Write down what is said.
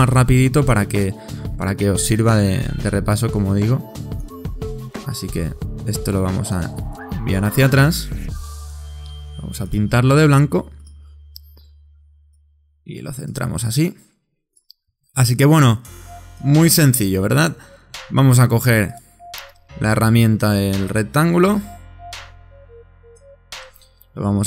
más rapidito para que os sirva de repaso, como digo. Así que esto lo vamos a enviar hacia atrás. Vamos a pintarlo de blanco. Y lo centramos así. Así que bueno, muy sencillo, ¿verdad? Vamos a coger la herramienta del rectángulo. Lo vamos